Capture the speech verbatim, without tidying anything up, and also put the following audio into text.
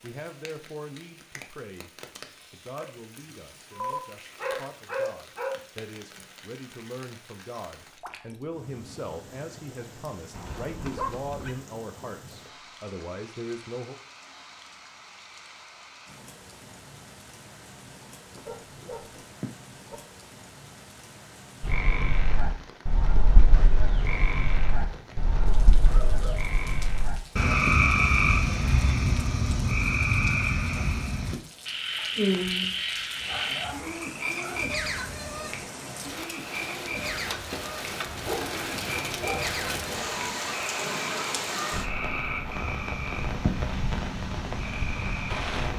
We have therefore need to pray that God will lead us and make us taught of God, that is, ready to learn from God, and will himself, as he has promised, write his law in our hearts. Otherwise there is no hope. Mm.